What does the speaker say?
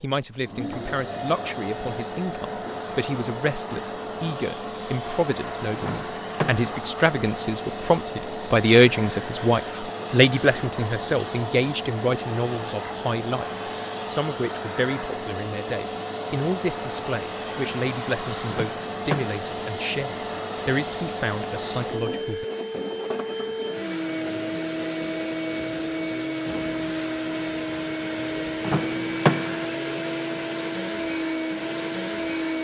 He might have lived in comparative luxury upon his income, but he was a restless, eager, improvident nobleman, and his extravagances were prompted by the urgings of his wife. Lady Blessington herself engaged in writing novels of high life, some of which were very popular in their day. In all this display, which Lady Blessington both stimulated and shared, there is to be found a psychological